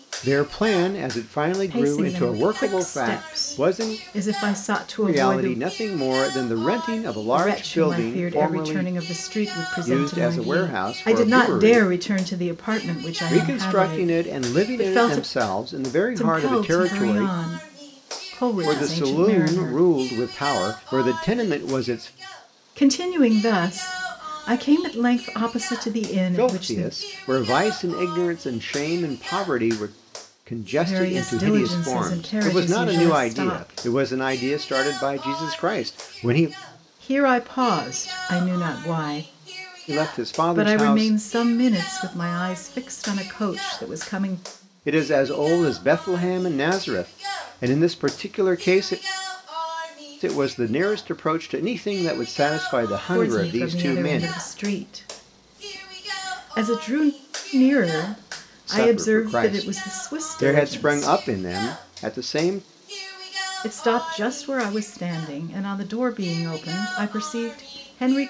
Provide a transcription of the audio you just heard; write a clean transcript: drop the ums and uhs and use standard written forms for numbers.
Their plan, as it finally grew into a workable fact, was in reality nothing more than the renting of a large building formerly used as a warehouse for a brewery, I did not dare return to the apartment which I reconstructing it and living in it themselves in the very heart of a territory where the saloon ruled with power, where the tenement was its... Continuing thus, I came at length opposite to the inn at which where vice and ignorance and shame and poverty were congested into hideous forms. It was not a new idea. It was an idea started by Jesus Christ when he... Here I paused, I knew not why. He left his father's house. But I remained some minutes with my eyes fixed on a coach that was coming. It is as old as Bethlehem and Nazareth, and in this particular case it was the nearest approach to anything that would satisfy the hunger of these two men. As it drew nearer, I observed that it was the Swiss diligence. There had sprung up in them at the same... It stopped just where I was standing, and on the door being opened, I perceived Henry